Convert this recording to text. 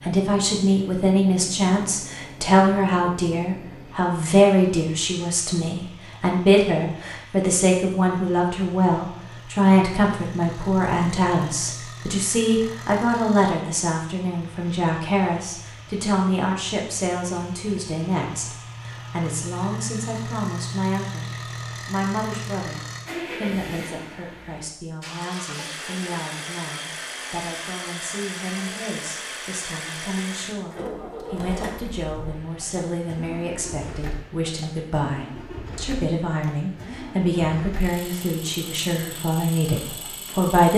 And if I should meet with any mischance, tell her how dear, how very dear she was to me, and bid her, for the sake of one who loved her well, try and comfort my poor Aunt Alice. But you see, I got a letter this afternoon from Jack Harris to tell me our ship sails on Tuesday next, and it's long since I promised my uncle, my mother's brother, him that lives at Kirk Christ beyond Ramsey, in the Isle of Man, that I'd go and see him and his this time coming ashore. He went up to Job and more civilly than Mary expected, wished him goodbye, after a bit of ironing, and began preparing the food she was sure her father needed, for by